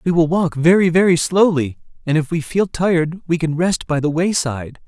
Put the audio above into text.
We will walk very, very slowly, and if we feel tired, we can rest by the wayside.